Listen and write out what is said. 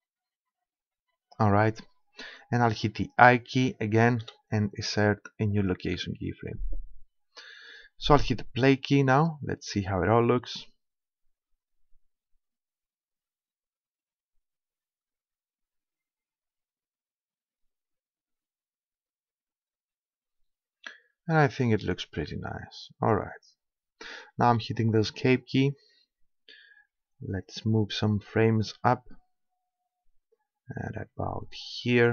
Alright, and I'll hit the I key again and insert a new location keyframe. So I'll hit the play key now. Let's see how it all looks. And I think it looks pretty nice. Alright, now I'm hitting the escape key. Let's move some frames up at about here.